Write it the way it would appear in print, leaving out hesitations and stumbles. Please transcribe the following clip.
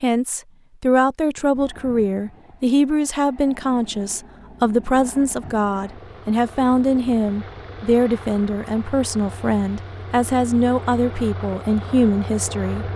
Hence, throughout their troubled career, the Hebrews have been conscious of the presence of God and have found in Him their defender and personal friend, as has no other people in human history.